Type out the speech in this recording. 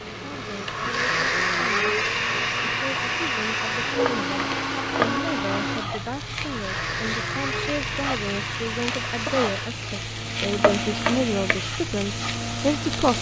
Driving is presented a day aspect where the model of the student is the cost